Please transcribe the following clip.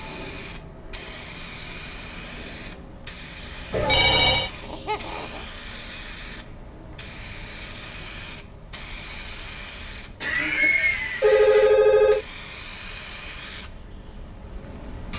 (no speech)